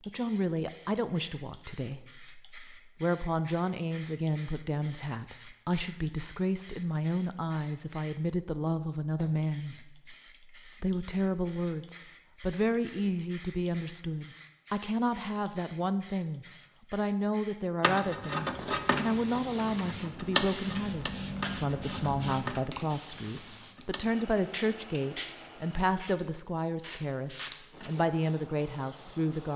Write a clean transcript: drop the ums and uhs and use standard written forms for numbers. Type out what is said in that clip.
But John, really, I don't wish to walk today." Whereupon John Eames again put down his hat. "I should be disgraced in my own eyes if I admitted the love of another man." They were terrible words, but very easy to be understood. "I cannot have that one thing, but I know that there are other things, and I will not allow myself to be broken-hearted." In front of the small house by the cross street, but turned by the church gate and passed over the squire's terrace, and by the end of the great house through the garden.